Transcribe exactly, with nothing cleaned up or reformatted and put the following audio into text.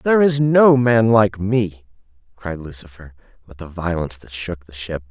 "There is no man like me," cried Lucifer, with a violence that shook the ship.